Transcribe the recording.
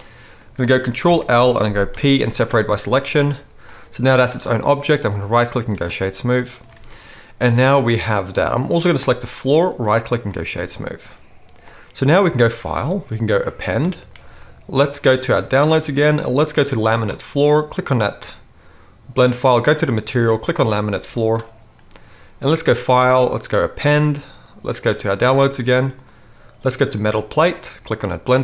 I'm going to go Control L and go P and separate by selection. So now that's its own object. I'm going to right click and go Shade Smooth. And now we have that. I'm also going to select the floor, right click and go Shade Smooth. So now we can go File, we can go Append. Let's go to our downloads again. Let's go to Laminate Floor, click on that blend file, go to the material, click on Laminate Floor. And let's go File, let's go Append. Let's go to our downloads again. Let's go to Metal Plate, click on that blend